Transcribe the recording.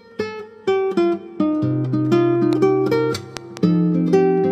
(no speech)